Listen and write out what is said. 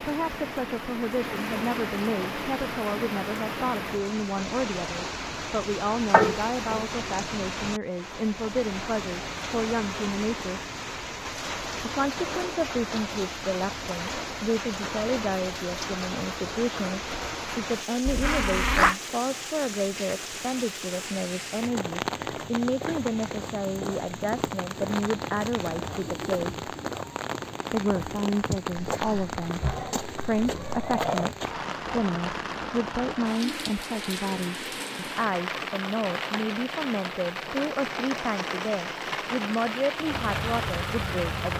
Perhaps if such a prohibition had never been made, Caterpillar would never have thought of doing the one or the other. But we all know the diabolical fascination there is in forbidden pleasures for young human nature. The consequence of recent reluctance due to the solidarity of human institutions is that any innovation calls for a greater expenditure of nervous energy in making the necessary readjustment that would otherwise be the case. They were fine children, all of them. Frank, affectionate, generous, with bright minds and healthy bodies. Eyes and nose may be fermented 2 or 3 times a day, with moderately hot water with great advantage.